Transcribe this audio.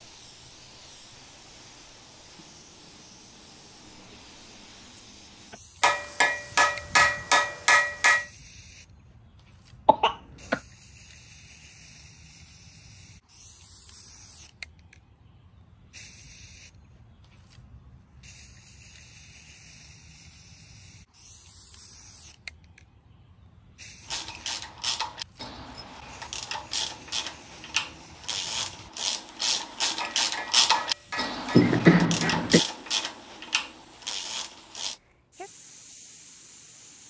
(no speech)